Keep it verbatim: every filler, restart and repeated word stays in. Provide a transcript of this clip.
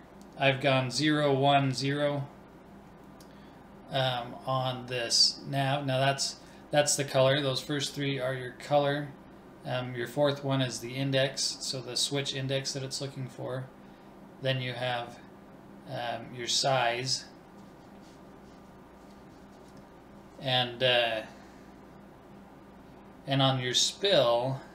I've gone zero, one, zero um, on this nav. Now that's that's the color. Those first three are your color. Um, your fourth one is the index, so the switch index that it's looking for. Then you have um, your size. And uh, and on your spill,